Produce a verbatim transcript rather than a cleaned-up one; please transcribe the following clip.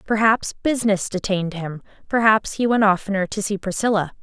Perhaps business detained him. Perhaps he went oftener to see Priscilla.